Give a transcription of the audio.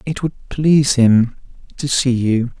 it would please him to see you.